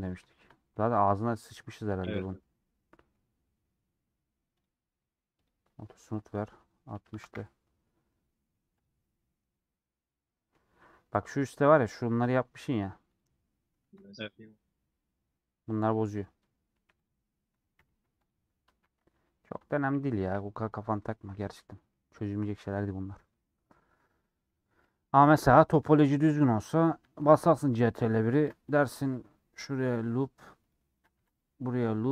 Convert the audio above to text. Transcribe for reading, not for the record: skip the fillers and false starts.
demiştik. Zaten ağzına sıçmışız herhalde evet. Bunun. 30 sunut ver. 60 de. Bak şu üstte var ya, şunları yapmışsın ya. Evet. Bunlar bozuyor. Çok da önemli değil ya. Bu kadar kafanı takma gerçekten. Çözülmeyecek şeyler değil bunlar. Ama mesela topoloji düzgün olsa basarsın CTRL1'i dersin şuraya loop, buraya loop.